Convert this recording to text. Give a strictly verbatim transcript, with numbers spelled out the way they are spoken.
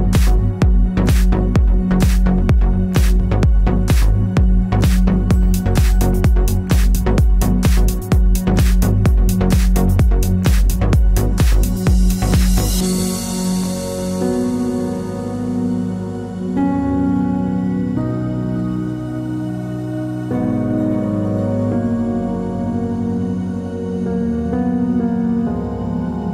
(no speech)